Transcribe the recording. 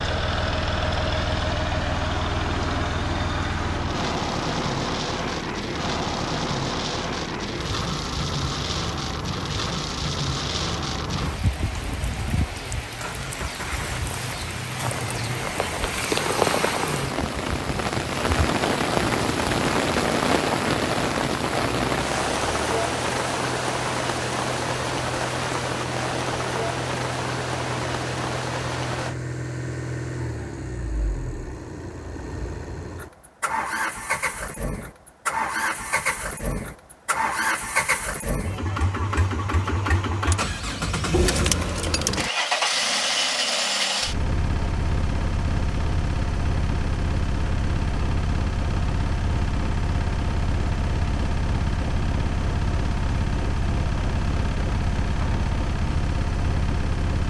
(no speech)